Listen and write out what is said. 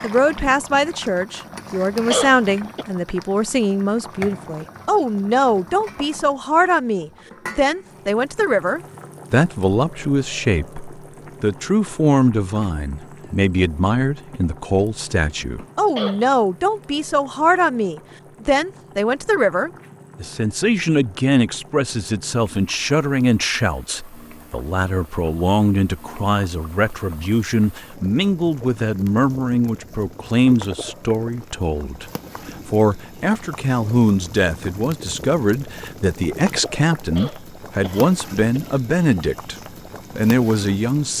The road passed by the church, the organ was sounding, and the people were singing most beautifully. Oh no, don't be so hard on me. Then they went to the river. That voluptuous shape, the true form divine, may be admired in the cold statue. Oh no, don't be so hard on me. Then they went to the river. The sensation again expresses itself in shuddering and shouts, the latter prolonged into cries of retribution, mingled with that murmuring which proclaims a story told. For after Calhoun's death, it was discovered that the ex-captain had once been a Benedict, and there was a young